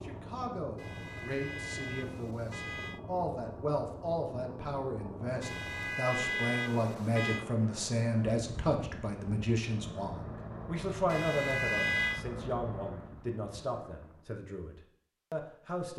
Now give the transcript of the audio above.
Chicago, great city of the West, all that wealth, all that power invest. Thou sprang like magic from the sand, as touched by the magician's wand. We shall try another method of it, since yon one did not stop them, said the Druid. How